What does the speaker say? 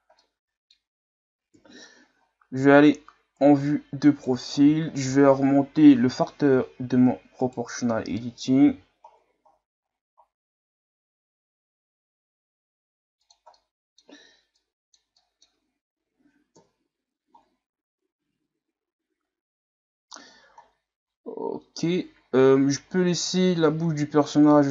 Je vais aller en vue de profil, je vais remonter le facteur de mon proportional editing. Ok, je peux laisser la bouche du personnage